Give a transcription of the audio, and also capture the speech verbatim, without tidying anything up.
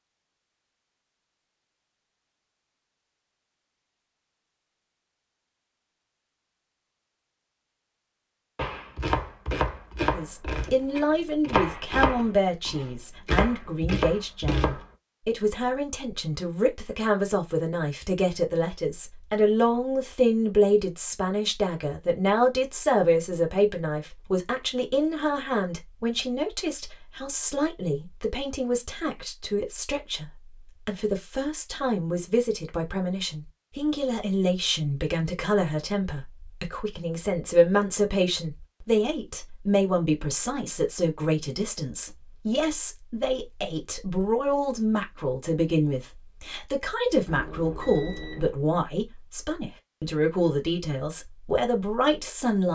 Enlivened with camembert cheese and greengage jam. It was her intention to rip the canvas off with a knife to get at the letters, and a long, thin-bladed Spanish dagger that now did service as a paper knife was actually in her hand when she noticed how slightly the painting was tacked to its stretcher, and for the first time was visited by premonition. Singular elation began to colour her temper, a quickening sense of emancipation. They ate. May one be precise at so great a distance? Yes, they ate broiled mackerel to begin with. The kind of mackerel called, but why, Spanish, to recall the details, where the bright sunlight